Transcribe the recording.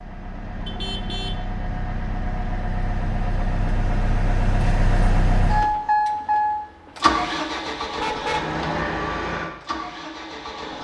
(no speech)